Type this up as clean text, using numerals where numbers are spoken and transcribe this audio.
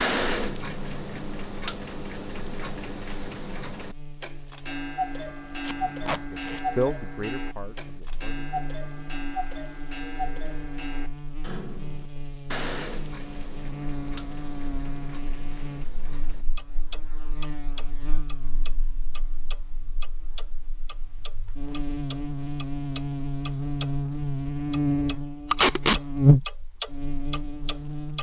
Fill the greater part of the